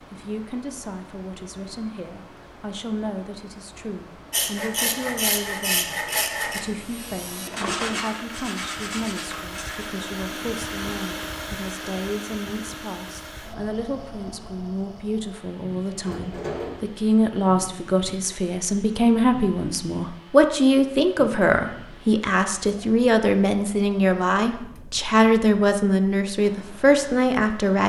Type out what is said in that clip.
If you can decipher what is written here, I shall know that it is true, and will give you away with them. But if you fail, I shall have you punished with many stripes, because you are falsely known. But as days and weeks passed, and the little prince grew more beautiful all the time, the king at last forgot his fears and became happy once more. "What do you think of her?" he asked to 3 other men sitting nearby. Chatter there was in the nursery the first night after